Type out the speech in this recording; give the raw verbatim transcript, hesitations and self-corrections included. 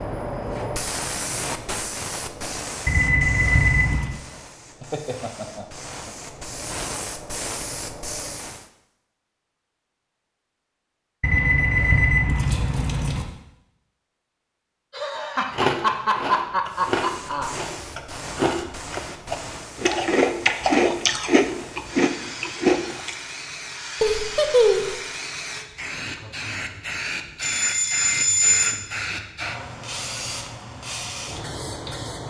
(no speech)